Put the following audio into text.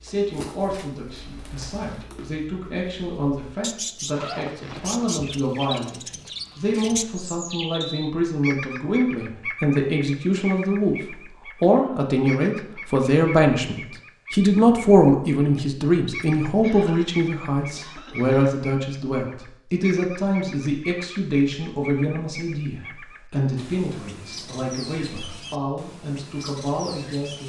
Setting orthodox aside, they took action on the fact that acts of parliament were violated. They moved for something like the imprisonment of Gwynplaine and the execution of the wolf, or, at any rate, for their banishment. He did not form, even in his dreams, any hope of reaching the heights where the Duchess dwelt. It is at times the exudation of a venomous idea, and it penetrates like a vapor, foul and to cabal against